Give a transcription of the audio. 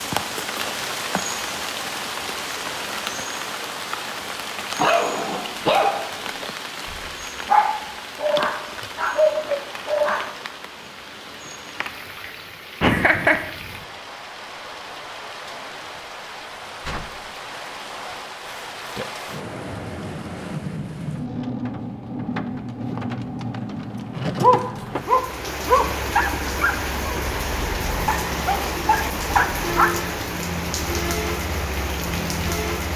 (no speech)